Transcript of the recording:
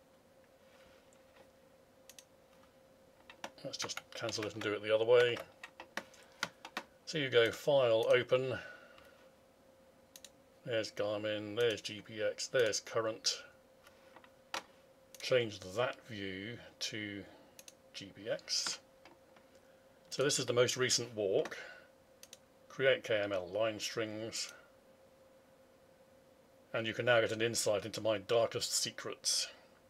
Let's just cancel it and do it the other way. So you go File, Open. There's Garmin, there's GPX, there's Current. Change that view to GPX. So this is the most recent walk. Create KML line strings. And you can now get an insight into my darkest secrets.